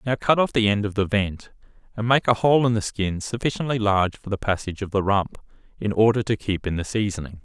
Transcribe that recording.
Now cut off the end of the vent and make a hole in the skin sufficiently large for the passage of the rump in order to keep in the seasoning.